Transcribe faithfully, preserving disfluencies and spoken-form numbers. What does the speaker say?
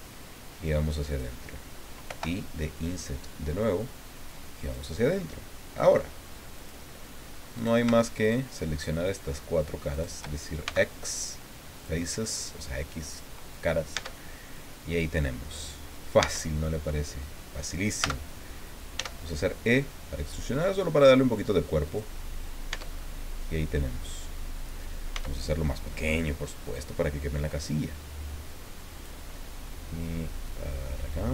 y vamos hacia adentro, y de inset de nuevo y vamos hacia adentro. Ahora no hay más que seleccionar estas cuatro caras, decir X faces, o sea X caras, y ahí tenemos. Fácil, ¿no le parece? Facilísimo. Vamos a hacer E para extrusionar, solo para darle un poquito de cuerpo, y ahí tenemos. Vamos a hacerlo más pequeño, por supuesto, para que quepe en la casilla. Y para acá.